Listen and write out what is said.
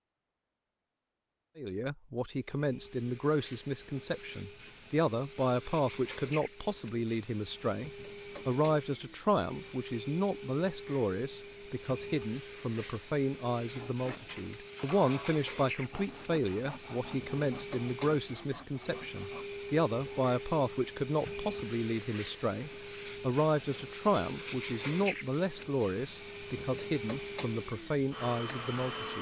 Failure, what he commenced in the grossest misconception, the other, by a path which could not possibly lead him astray, arrived at a triumph which is not the less glorious because hidden from the profane eyes of the multitude. The one finished by complete failure what he commenced in the grossest misconception, the other, by a path which could not possibly lead him astray, arrived at a triumph which is not the less glorious because hidden from the profane eyes of the multitude.